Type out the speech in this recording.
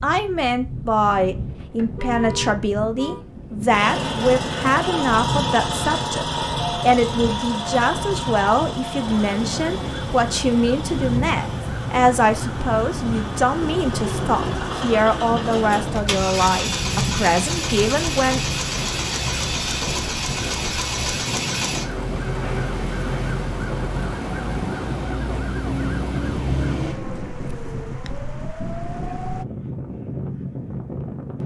I meant by impenetrability that we've had enough of that subject, and it would be just as well if you'd mention what you mean to do next, as I suppose you don't mean to stop here all the rest of your life. A present given when...